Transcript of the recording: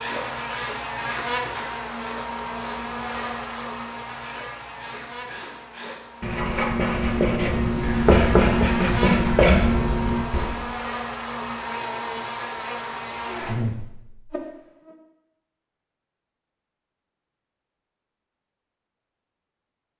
(no speech)